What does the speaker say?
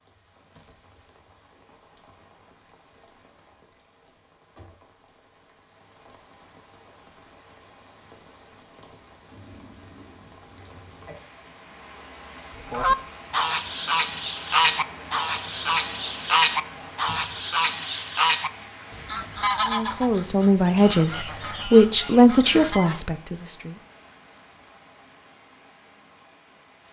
Enclosed only by hedges, which lends a cheerful aspect to the street.